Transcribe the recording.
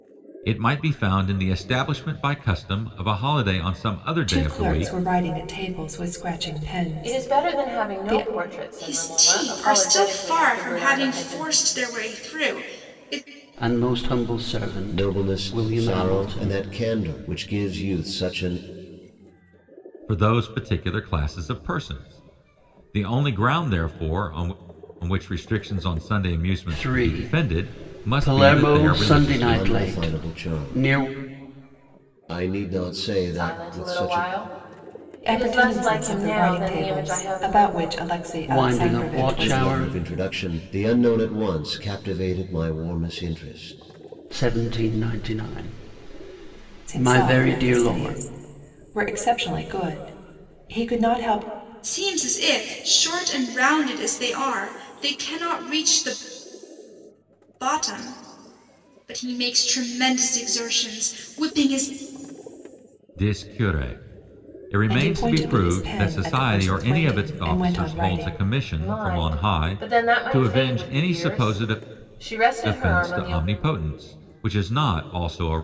It might be found in the establishment by custom of a holiday on some other day of the week. 2 clerks were writing at tables with scratching pens. It is better than having no portraits. His teeth are still far from having forced their way through. And most humble servant, nobleness, William sorrow, Hamilton. And that candor which gives youth such an... For those particular classes of persons. The only ground, therefore, on which restrictions on Sunday amusements should be defended must Palermo, be that they are Sunday night late. Near. I need not say that with such a... It is less like him now than the image I have about which Alexei winding up watch hour of introduction, the unknown at once captivated my warmest interest. 1799. My very dear Lord, were exceptionally good. He could not help. Seems as if, short and rounded as they are, they cannot reach the bottom. But he makes tremendous exertions, whipping his... Discure. It remains to be proved that society or any of its officers holds a commission from on high to avenge any supposed offense to omnipotence, which is not also a